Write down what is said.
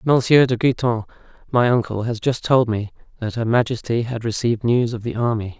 Monsieur de Guiton, my uncle, has just told me that Her Majesty had received news of the army.